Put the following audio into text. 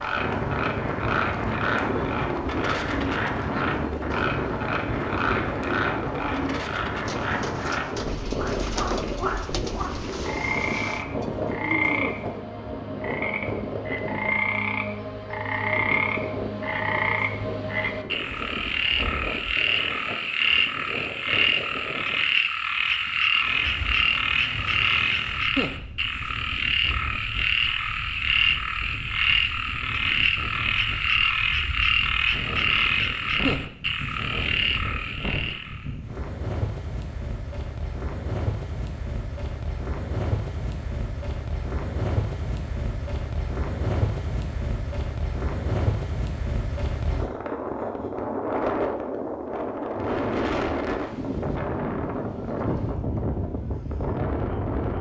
(no speech)